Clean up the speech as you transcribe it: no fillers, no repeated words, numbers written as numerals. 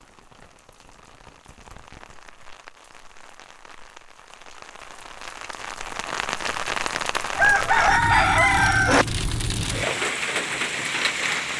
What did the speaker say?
(no speech)